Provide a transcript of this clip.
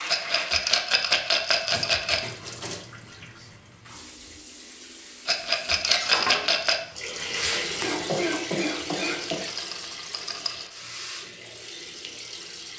(no speech)